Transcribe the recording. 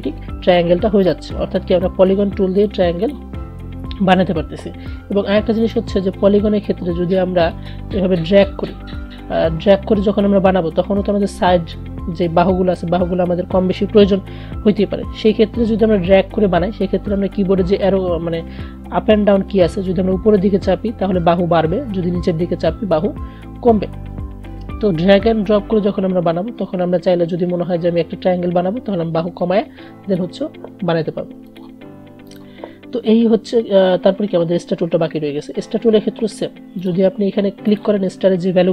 ঠিক ট্রায়াঙ্গেলটা হয়ে যাচ্ছে, অর্থাৎ কি আমরা পলিগন টুল দিয়ে ট্রায়াঙ্গেল বানাতে পারতেছি। এবং আরেকটা জিনিস হচ্ছে যে পলিগনের ক্ষেত্রে যদি আমরা এভাবে ড্র্যাগ করি যখন আমরা বানাবো তখনও তো আমাদের সাইড যে বাহুগুলো আছে বাহুগুলো আমাদের কম বেশি প্রয়োজন হইতেই পারে। সেই ক্ষেত্রে যদি আমরা ড্র্যাগ করে বানাই সেই ক্ষেত্রে আমরা কিবোর্ডে যে অ্যারো মানে আপ অ্যান্ড ডাউন কি আছে যদি আমরা উপরের দিকে চাপি তাহলে বাহু বাড়বে, যদি নিচের দিকে চাপি বাহু কমবে। তো ড্র্যাগ অ্যান্ড ড্রপ করে যখন আমরা বানাবো তখন আমরা চাইলে যদি মনে হয় যে আমি একটা ট্রায়াঙ্গেল বানাবো তাহলে আমি বাহু কমায় দেন হচ্ছে বানাতে পারবো। তো এই হচ্ছে তারপরে কি আমাদের স্টার টুলটা বাকি রয়ে গেছে। স্টার টুলের ক্ষেত্রে সেম, যদি আপনি এখানে ক্লিক করেন স্টারের যে ভ্যালু